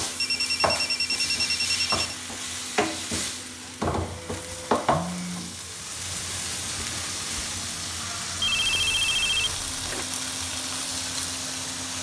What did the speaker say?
(no speech)